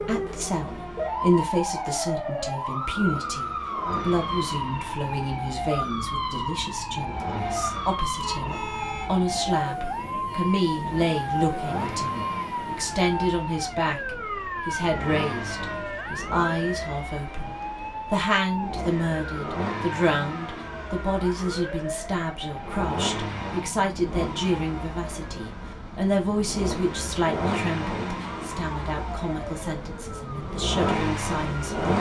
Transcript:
At the cell, in the face of the certainty of impunity, the blood resumed flowing in his veins with delicious gentleness. Opposite him, on a slab, Camille lay looking at him, extended on his back, his head raised, his eyes half open. The hanged, the murdered, the drowned, the bodies that had been stabbed or crushed, excited their jeering vivacity, and their voices, which slightly trembled, stammered out comical sentences amid the shuddering silence of the